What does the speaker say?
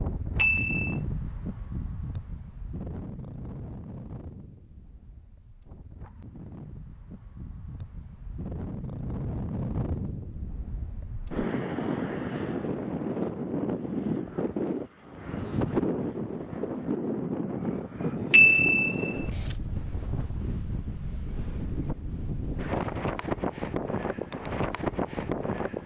(no speech)